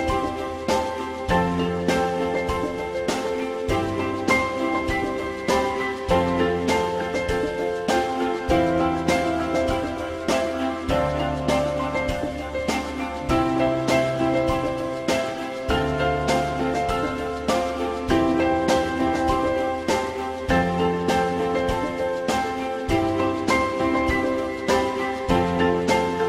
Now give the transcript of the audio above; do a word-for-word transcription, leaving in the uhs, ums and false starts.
(no speech)